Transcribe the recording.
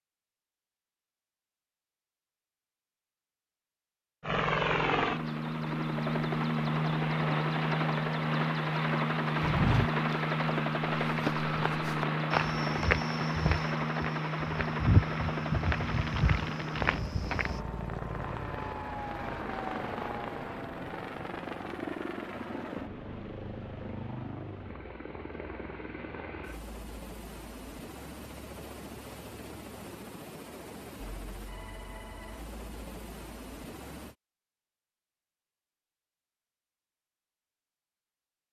(no speech)